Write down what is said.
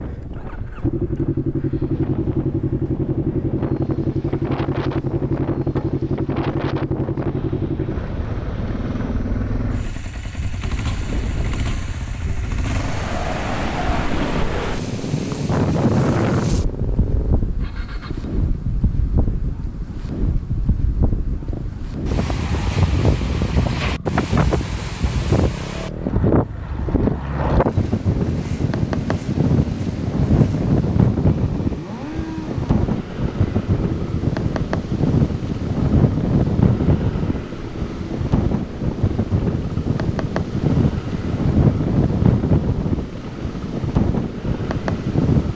(no speech)